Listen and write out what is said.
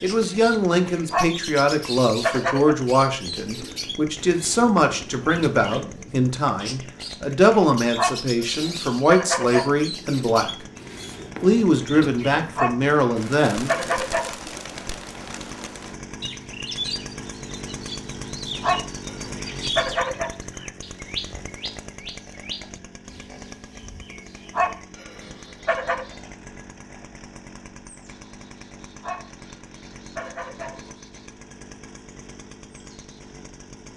It was young Lincoln's patriotic love for George Washington which did so much to bring about, in time, a double emancipation from white slavery and black. Lee was driven back from Maryland then,